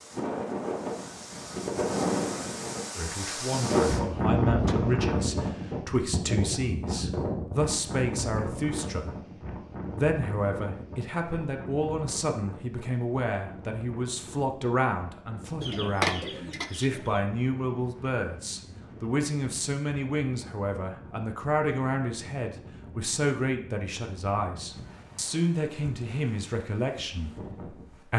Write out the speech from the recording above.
British wanderer from high mountain ridges twixt two seas. Thus spake Zarathustra. Then, however, it happened that all on a sudden he became aware that he was flocked around and fluttered around as if by innumerable birds. The whizzing of so many wings, however, and the crowding around his head was so great that he shut his eyes. Soon there came to him his recollection,